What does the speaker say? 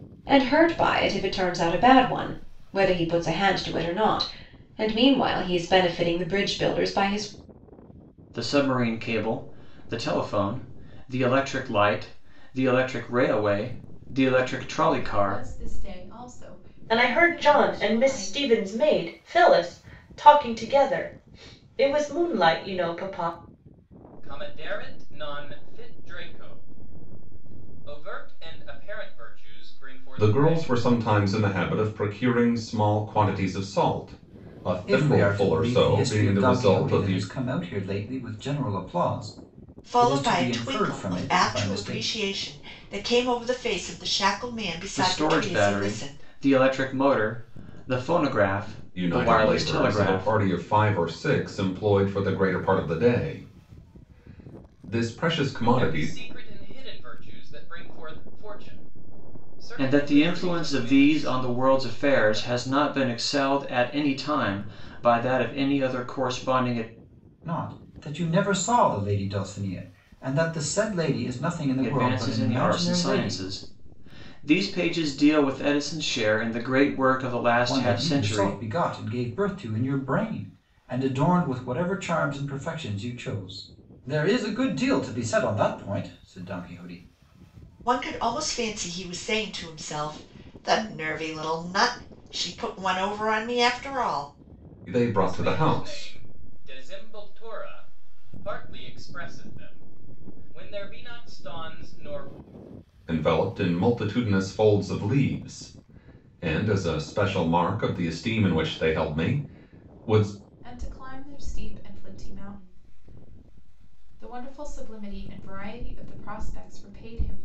and hurt by it if it turns out a bad one, whether he puts a hand to it or not, and meanwhile he is benefiting the bridge builders by his... The submarine cable, the telephone, the electric light, the electric railway, the electric trolley car... This day also. And I heard John and Miss Stevens' maid, Phyllis, talking together. It was moonlight, you know, Papa. Commanderant non fit Draco. Overt and apparent virtues bring forth... The girls were sometimes in the habit of procuring small quantities of salt, a thimbleful or so being the result of these... come out here lately with general applause, followed by a twinkle of actual appreciation that came over the face of the shackled man beside the storage battery, the electric motor, the phonograph, the wireless telegraph. A party of 5 or 6 employed for the greater part of the day. This precious commodity... secret and hidden virtues that bring forth fortune. And that the influence of these on the world's affairs has not been excelled at any time by that of any other corresponding... Not that you never saw the Lady Dulcinea, and that the said lady is nothing in the world but advances in the arts and sciences. These pages deal with Edison's share in the great work of the last half-century. One that you yourself begot and gave birth to in your brain, and adorned with whatever charms and perfections you chose. There is a good deal to be said on that point, said Don Quixote. One could almost fancy he was saying to himself, the nervy little nut, she put one over on me after all. They brought to the house. Desemboltura partly expresseth them. When there be not stones nor... enveloped in multitudinous folds of leaves, and as a special mark of the esteem in which they held me, was... and to climb their steep and flinty mountain. The wonderful sublimity and variety of the prospects repaid him